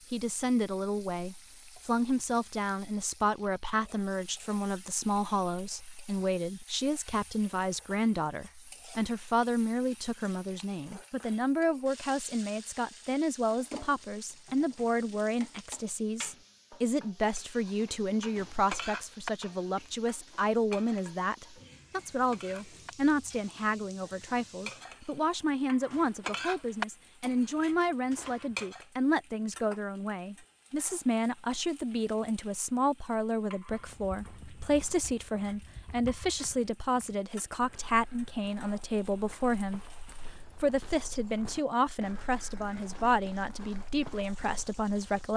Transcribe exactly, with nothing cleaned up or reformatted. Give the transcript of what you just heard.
He descended a little way, flung himself down in a spot where a path emerged from one of the small hollows, and waited. She is Captain Vi's granddaughter, and her father merely took her mother's name. But the number of workhouse inmates got thin as well as the paupers, and the board were in ecstasies. Is it best for you to injure your prospects for such a voluptuous, idle woman as that? That's what I'll do, and not stand haggling over trifles, but wash my hands at once of the whole business and enjoy my rents like a duke and let things go their own way. Missus Mann ushered the beadle into a small parlor with a brick floor, placed a seat for him, and officiously deposited his cocked hat and cane on the table before him. For the fist had been too often impressed upon his body not to be deeply impressed upon his recollection.